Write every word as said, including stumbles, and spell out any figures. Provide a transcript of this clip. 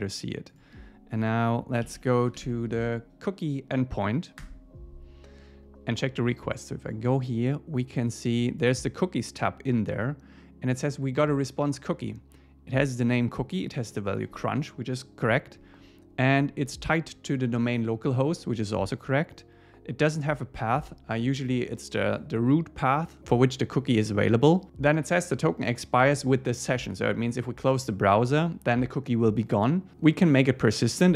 see it. And now let's go to the cookie endpoint and check the request. So if I go here, we can see there's the cookies tab in there, and it says we got a response cookie. It has the name cookie, it has the value crunch, which is correct, and it's tied to the domain localhost, which is also correct. It doesn't have a path. Uh, usually it's the, the root path for which the cookie is available. Then it says the token expires with this session. So it means if we close the browser, then the cookie will be gone. We can make it persistent